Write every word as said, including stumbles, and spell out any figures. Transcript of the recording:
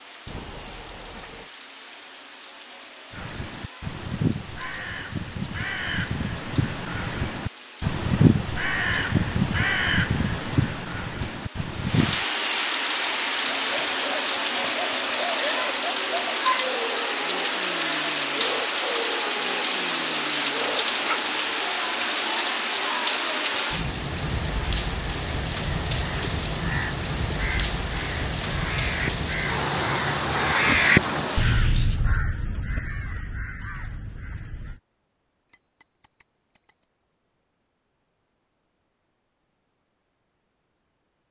(no speech)